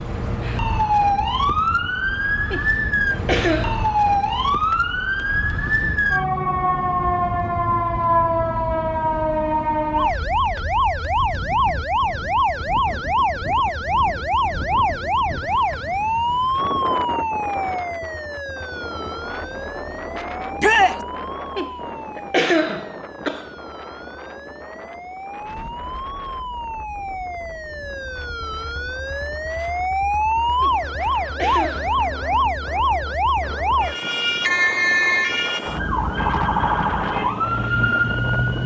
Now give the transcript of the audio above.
(no speech)